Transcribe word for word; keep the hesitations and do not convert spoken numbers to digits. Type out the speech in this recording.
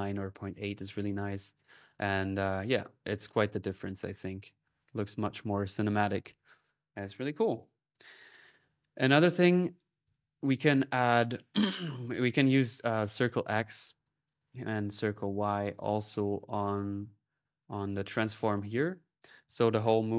nine or zero point eight is really nice. And uh, yeah, it's quite the difference, I think. Looks much more cinematic. And it's really cool. Another thing, we can add, we can use uh, Circle X and Circle Y also on, on the transform here. So the whole move